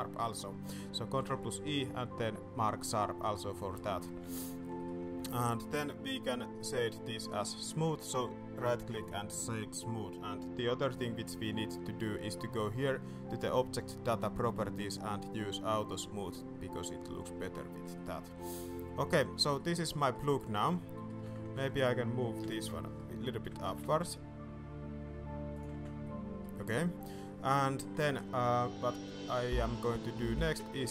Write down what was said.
also. So Ctrl plus E and then mark sharp also for that. And then we can set this as smooth, so right click and set smooth. And the other thing which we need to do is to go here to the object data properties and use auto smooth, because it looks better with that. Okay, so this is my plug now. Maybe I can move this one a little bit upwards. Okay, and then what I am going to do next is